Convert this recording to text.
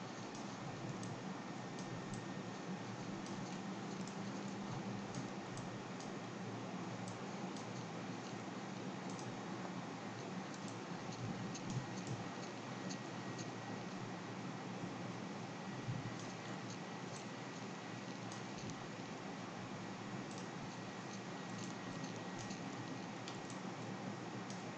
(no speech)